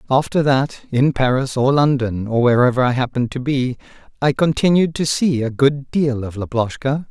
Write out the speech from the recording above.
After that, in Paris or London or wherever I happened to be, I continued to see a good deal of Laploshka,